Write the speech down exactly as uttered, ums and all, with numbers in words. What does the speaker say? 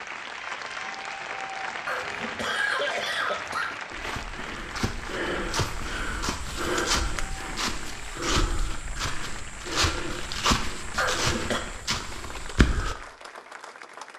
(no speech)